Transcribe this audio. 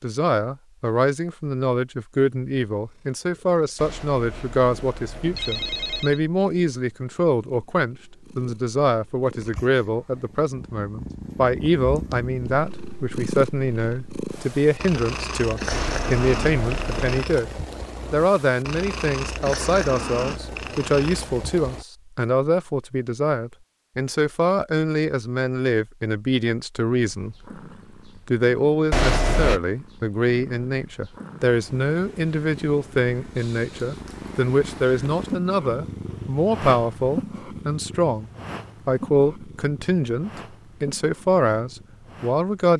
Desire, arising from the knowledge of good and evil, insofar as such knowledge regards what is future, may be more easily controlled or quenched than the desire for what is agreeable at the present moment. By evil, I mean that which we certainly know to be a hindrance to us in the attainment of any good. There are then many things outside ourselves which are useful to us, and are therefore to be desired. In so far only as men live in obedience to reason, do they always necessarily agree in nature. There is no individual thing in nature than which there is not another more powerful and strong. I call contingent in so far as, while regarding